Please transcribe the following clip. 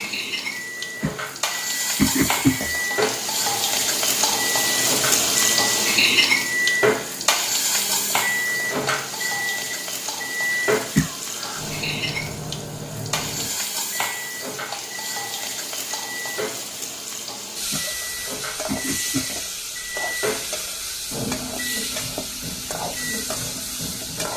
(no speech)